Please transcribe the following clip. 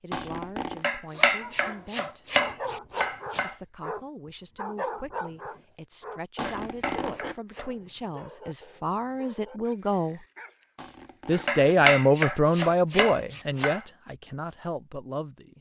It is large and pointed and bent. If the Cockle wishes to move quickly, it stretches out its foot from between the shells as far as it will go. This day I am overthrown by a boy, and yet I cannot help but love thee.